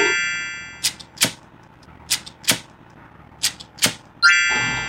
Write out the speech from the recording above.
(no speech)